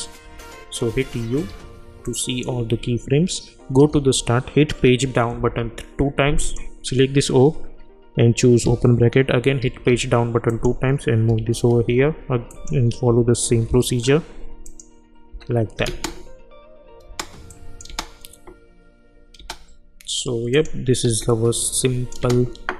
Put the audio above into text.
So hit U to see all the keyframes. Go to the start, hit page down button 2 times, select this O and choose open bracket. Again hit page down button 2 times and move this over here and follow the same procedure like that. So yep, this is our simple